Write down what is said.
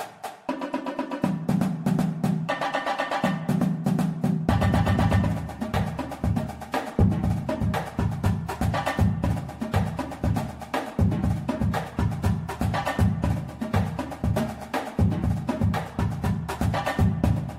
(no speech)